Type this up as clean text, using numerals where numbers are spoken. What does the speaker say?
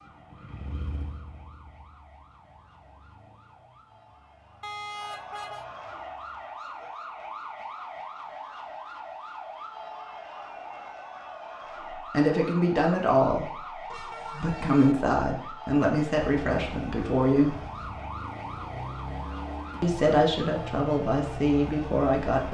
And if it can be done at all, but come inside and let me set refreshment before you. He said I should have traveled by sea before I got